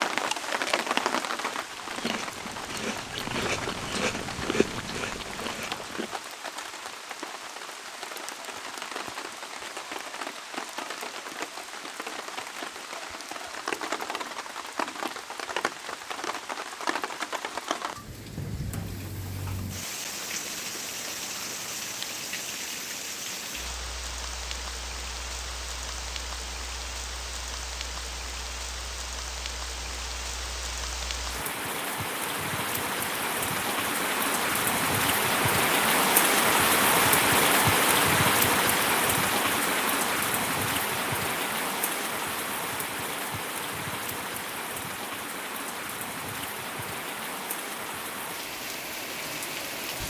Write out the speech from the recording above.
(no speech)